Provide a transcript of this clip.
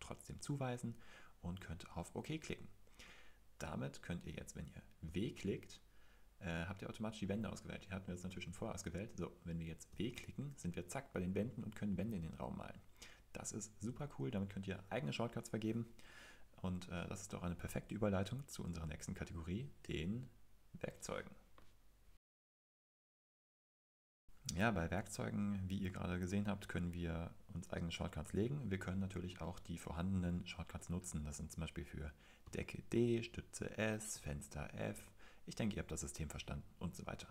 trotzdem zuweisen und könnt auf OK klicken. Damit könnt ihr jetzt, wenn ihr W klickt, habt ihr automatisch die Wände ausgewählt. Die hatten wir jetzt natürlich schon vorher ausgewählt. So, wenn wir jetzt W klicken, sind wir zack bei den Wänden und können Wände in den Raum malen. Das ist super cool, damit könnt ihr eigene Shortcuts vergeben. Und das ist doch eine perfekte Überleitung zu unserer nächsten Kategorie, den Werkzeugen. Ja, bei Werkzeugen, wie ihr gerade gesehen habt, können wir uns eigene Shortcuts legen. Wir können natürlich auch die vorhandenen Shortcuts nutzen. Das sind zum Beispiel für Decke D, Stütze S, Fenster F. Ich denke, ihr habt das System verstanden und so weiter.